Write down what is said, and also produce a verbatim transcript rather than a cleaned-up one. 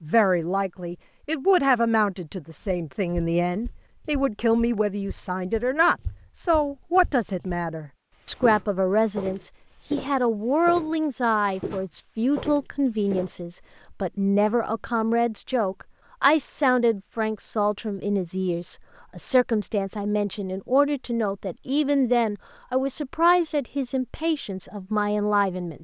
Very likely it would have amounted to the same thing in the end. They would kill me whether you signed it or not, so what does it matter?" Scrap of a residence, he had a worldling's eye for its futile conveniences, but never a comrade's joke. I sounded Frank Saltram in his ears, a circumstance I mention in order to note that even then I was surprised at his impatience of my enlivenment.